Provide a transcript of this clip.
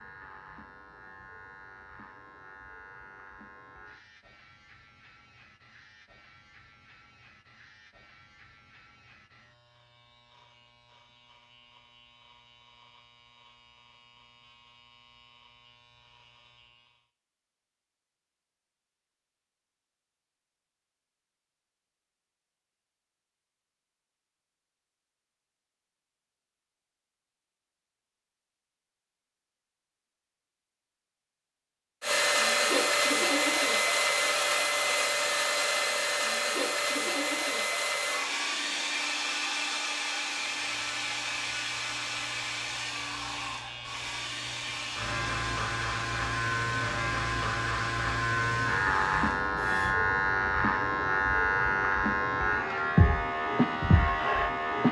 (no speech)